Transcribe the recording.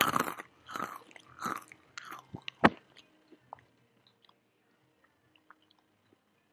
(no speech)